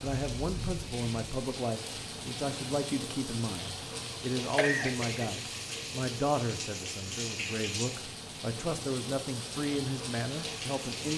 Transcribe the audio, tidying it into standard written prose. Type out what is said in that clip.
But I have one principle in my public life which I should like you to keep in mind. It has always been my guide. "My daughter," said the senator with a grave look, "I trust there was nothing free in his manner to help in any